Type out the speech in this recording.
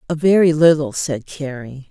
"A very little," said Carrie.